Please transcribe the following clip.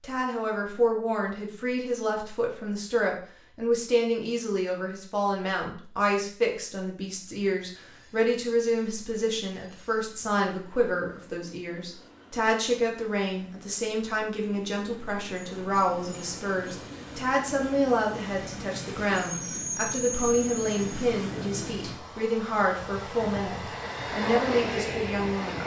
Tad, however, forewarned, had freed his left foot from the stirrup and was standing easily over his fallen mount, eyes fixed on the beast's ears, ready to resume his position at the first sign of a quiver of those ears. Tad shook out the rein, at the same time giving a gentle pressure to the rowels of his spurs. Tad suddenly allowed the head to touch the ground, after the pony had lain pinned at his feet, breathing hard for a full minute, and never made this good young woman